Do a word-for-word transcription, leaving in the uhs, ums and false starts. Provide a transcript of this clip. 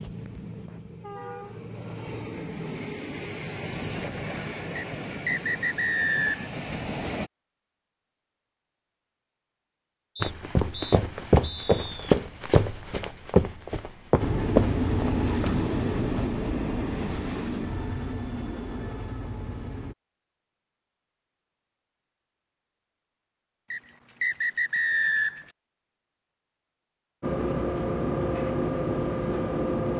(no speech)